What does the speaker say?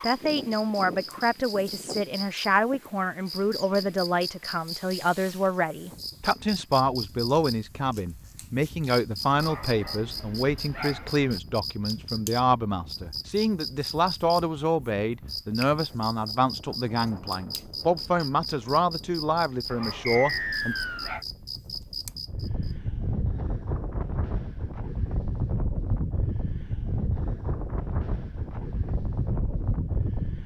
Beth ate no more, but crept away to sit in her shadowy corner and brood over the delight to come till the others were ready. Captain Spark was below in his cabin, making out the final papers and waiting for his clearance documents from the harbour master. Seeing that this last order was obeyed, the nervous man advanced up the gangplank. Bob found matters rather too lively for him ashore and...